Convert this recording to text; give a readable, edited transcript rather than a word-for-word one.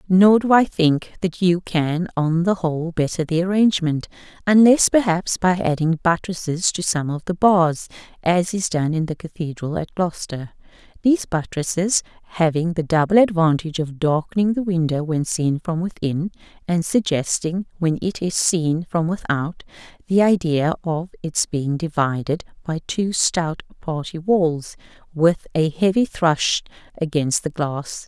Nor do I think that you can, on the whole, better the arrangement, unless perhaps by adding buttresses to some of the bars, as is done in the cathedral at Gloucester. These buttresses, having the double advantage of darkening the window when seen from within, and suggesting, when it is seen from without, the idea of its being divided by two stout party walls, with a heavy thrust against the glass,